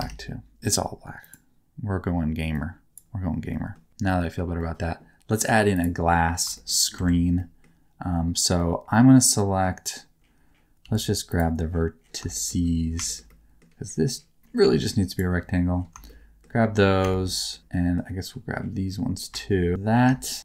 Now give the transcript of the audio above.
black too. It's all black. We're going gamer. We're going gamer. Now that I feel better about that, let's add in a glass screen. So I'm going to select, let's just grab the vertices because this really just needs to be a rectangle. Grab those, and I guess we'll grab these ones too. That,